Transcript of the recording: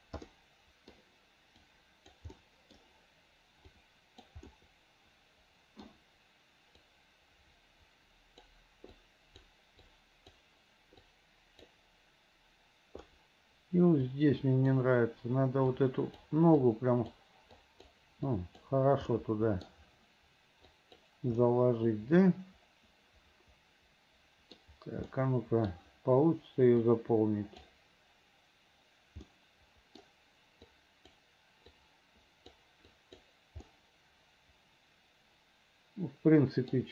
И вот здесь мне не нравится. Надо вот эту ногу прям хорошо туда заложить, да? Так, а ну-ка, получится ее заполнить. В принципе,